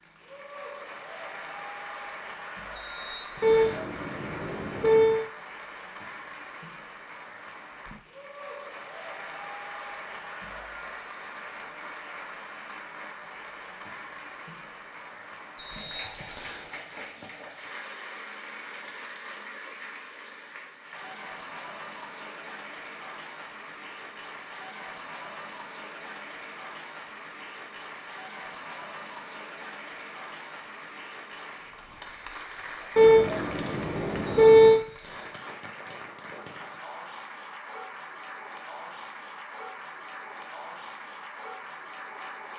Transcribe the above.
(no speech)